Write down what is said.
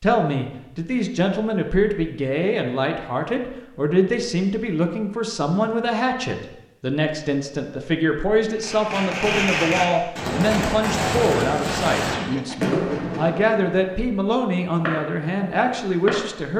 Tell me, did these gentlemen appear to be gay and light-hearted, or did they seem to be looking for someone with a hatchet?" The next instant the figure poised itself on the coping of the wall and then plunged forward out of sight. "I gather that P. Maloney, on the other hand, actually wishes to hurt